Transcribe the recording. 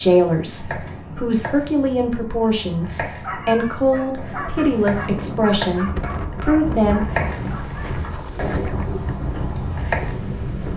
jailers, whose Herculean proportions and cold, pitiless expression prove them